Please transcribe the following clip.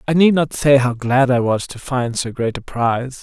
I need not say how glad I was to find so great a prize.